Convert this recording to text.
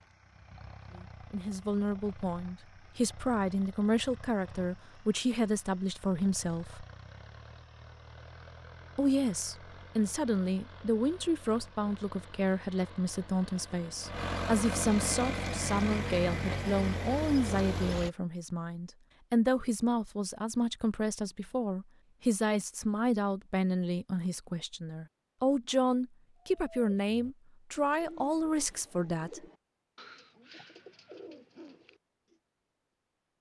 In his vulnerable point, his pride in the commercial character which he had established for himself. Oh yes, and suddenly the wintry frost-bound look of care had left Mr. Thornton's face, as if some soft summer gale had blown all anxiety away from his mind, and though his mouth was as much compressed as before, his eyes smiled out benignly on his questioner. "Oh, John, keep up your name. Try all risks for that."